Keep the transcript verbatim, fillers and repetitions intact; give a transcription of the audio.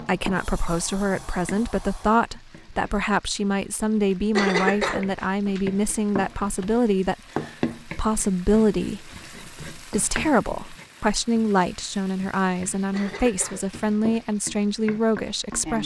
I cannot propose to her at present, but the thought that perhaps she might someday be my wife and that I may be missing that possibility, that possibility, is terrible. Questioning light shone in her eyes, and on her face was a friendly and strangely roguish expression.